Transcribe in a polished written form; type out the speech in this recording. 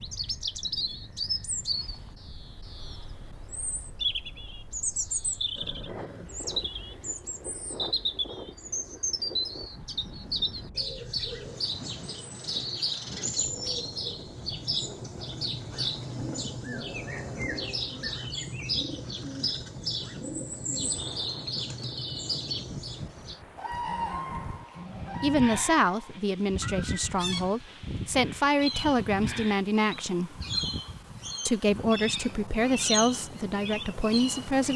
Even the South, the administration's stronghold, sent fiery telegrams demanding action. 2 gave orders to prepare the cells, the direct appointees of President